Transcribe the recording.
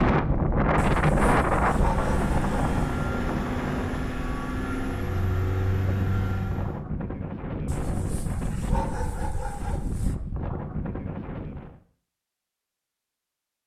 (no speech)